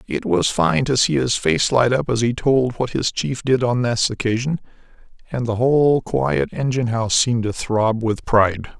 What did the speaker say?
It was fine to see his face light up as he told what his chief did on this occasion, and the whole quiet engine house seemed to throb with pride.